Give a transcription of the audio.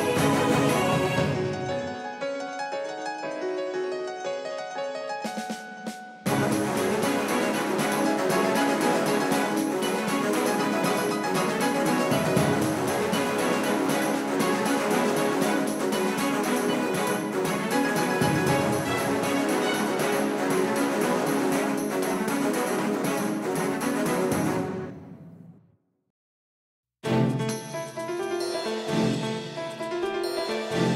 (no speech)